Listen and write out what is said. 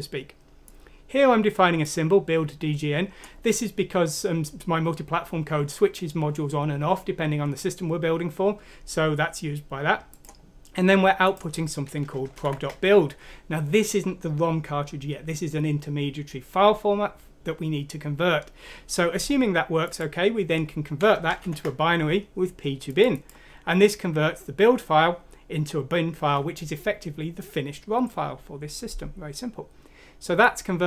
speak. Here I'm defining a symbol, build DGN. This is because my multi-platform code switches modules on and off depending on the system we're building for. So that's used by that. And then we're outputting something called prog.build. Now this isn't the ROM cartridge yet. This is an intermediary file format that we need to convert. So assuming that works okay, we then can convert that into a binary with p2bin. And this converts the build file into a bin file, which is effectively the finished ROM file for this system. Very simple. So that's converted